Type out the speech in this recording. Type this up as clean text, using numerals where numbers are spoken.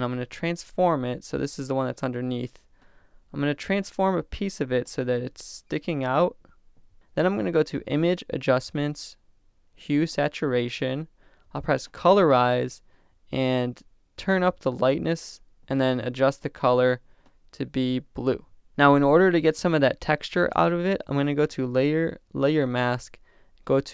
I'm going to transform it. So this is the one that's underneath. I'm going to transform a piece of it so that it's sticking out. Then I'm going to go to Image Adjustments, Hue Saturation. I'll press Colorize and turn up the lightness and then adjust the color to be blue. Now in order to get some of that texture out of it, I'm going to go to Layer Mask, go to